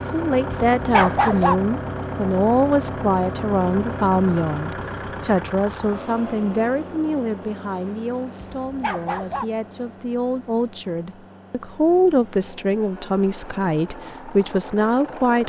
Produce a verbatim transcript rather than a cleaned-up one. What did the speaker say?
So late that afternoon, when all was quiet around the farmyard, Chandra saw something very familiar behind the old stone wall at the edge of the old orchard. He took hold of the string of Tommy's kite, which was now quite